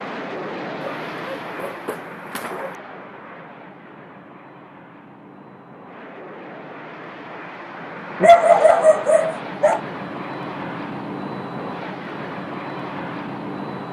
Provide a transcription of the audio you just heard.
(no speech)